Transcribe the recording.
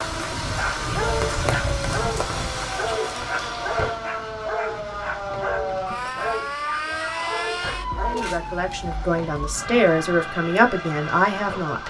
Any recollection of going down the stairs or of coming up again, I have not.